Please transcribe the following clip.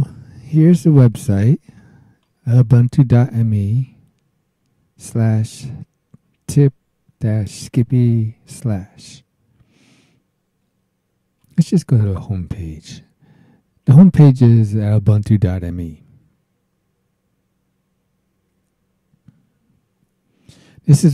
here's the website, ubuntu.me/tip-skippy/. Let's just go to the home page. The home page is ubuntu.me. This is